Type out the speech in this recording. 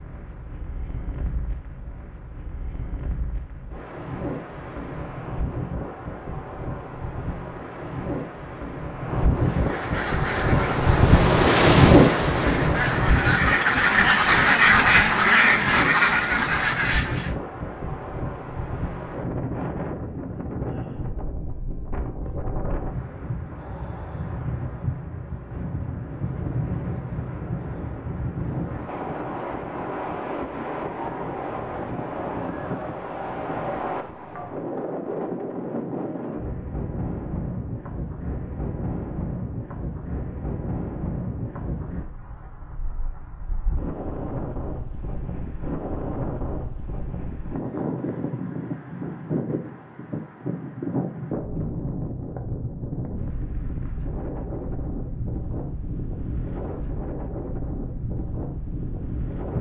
(no speech)